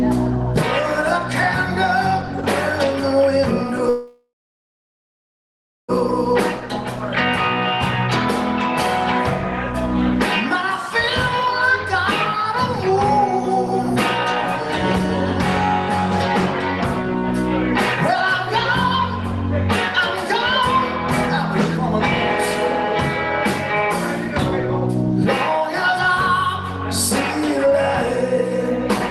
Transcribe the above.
(no speech)